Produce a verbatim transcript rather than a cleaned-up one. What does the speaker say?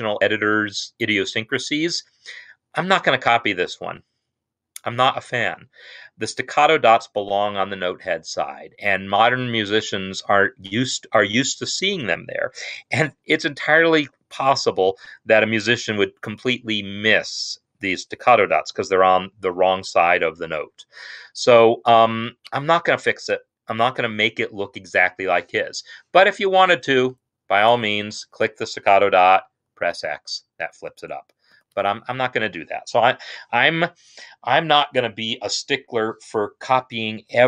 editor's idiosyncrasies. I'm not going to copy this one. I'm not a fan. The staccato dots belong on the note head side, and modern musicians are used are used to seeing them there. And it's entirely possible that a musician would completely miss these staccato dots because they're on the wrong side of the note. So um, I'm not going to fix it. I'm not going to make it look exactly like his. But if you wanted to, by all means, click the staccato dot, press X. That flips it up. But I'm I'm not going to do that. So I I'm I'm not going to be a stickler for copying every